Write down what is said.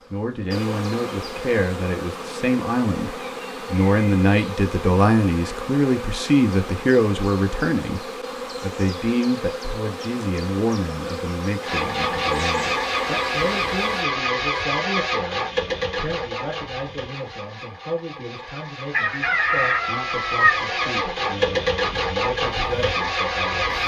Nor did anyone note with care that it was the same island, nor in the night did the Doliones clearly perceive that the heroes were returning, but they deemed that Pelasgian war men of the Minotaur were landed. But no to solve the affair. Apparently recognized their uniforms and hardly gave us time to make a decent start. Not the flocks of sheep, and multiple possessions.